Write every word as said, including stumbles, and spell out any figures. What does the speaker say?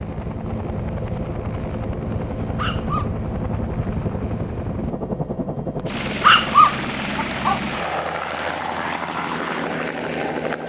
(no speech)